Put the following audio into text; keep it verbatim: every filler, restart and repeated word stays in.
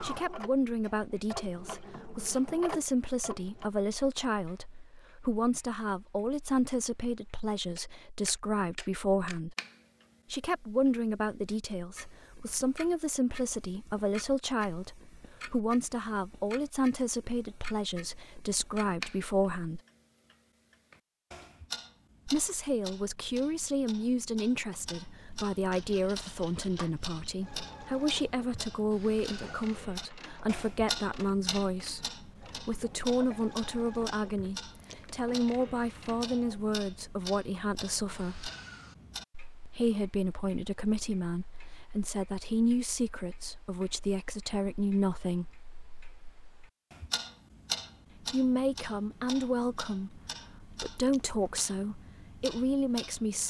She kept wondering about the details, with something of the simplicity of a little child who wants to have all its anticipated pleasures described beforehand. She kept wondering about the details, with something of the simplicity of a little child who wants to have all its anticipated pleasures described beforehand. Missus Hale was curiously amused and interested by the idea of the Thornton dinner party. How was she ever to go away into comfort and forget that man's voice, with the tone of unutterable agony, telling more by far than his words of what he had to suffer? He had been appointed a committee man, and said that he knew secrets of which the exoteric knew nothing. "You may come and welcome, but don't talk so. It really makes me sick.